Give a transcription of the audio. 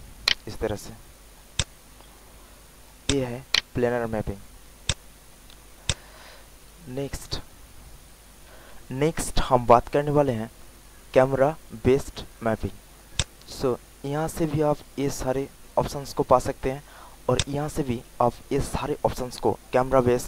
इस तरह से। ये है प्लेनर मैपिंग। नेक्स्ट हम बात करने वाले हैं कैमरा बेस्ड मैपिंग। सो यहाँ से भी आप ये सारे ऑप्शंस को पा सकते हैं और यहाँ से भी आप ये सारे ऑप्शंस को कैमरा बेस्ड